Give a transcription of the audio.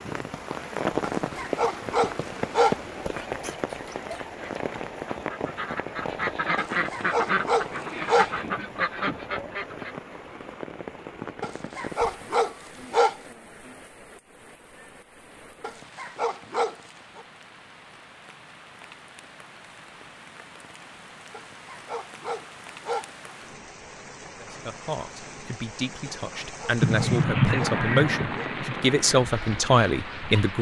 Her heart could be deeply touched, and unless all her pent-up emotion should give itself up entirely in the